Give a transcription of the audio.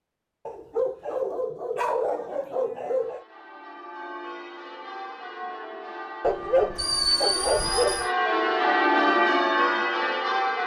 (no speech)